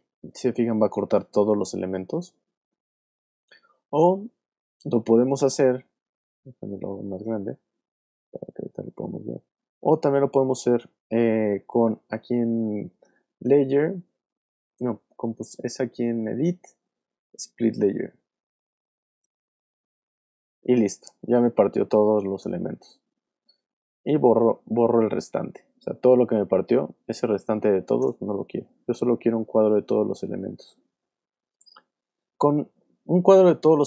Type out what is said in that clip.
si se fijan va a cortar todos los elementos. O lo podemos hacer, déjenme lo hago más grande para que ahorita lo podamos ver. O también lo podemos hacer con aquí en Layer, no, es aquí en Edit, Split Layer. Y listo, ya me partió todos los elementos. Y borro el restante. O sea, todo lo que me partió, ese restante de todos no lo quiero. Yo solo quiero un cuadro de todos los elementos. Con un cuadro de todos los